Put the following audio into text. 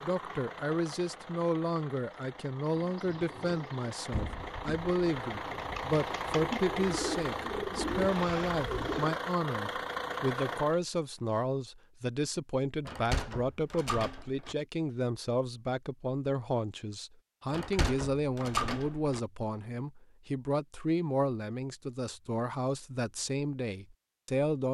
Doctor, I resist no longer. I can no longer defend myself. I believe you. But for pity's sake, spare my life, my honor. With a chorus of snarls, the disappointed pack brought up abruptly, checking themselves back upon their haunches. Hunting easily, and when the mood was upon him, he brought 3 more lemmings to the storehouse that same day, sailed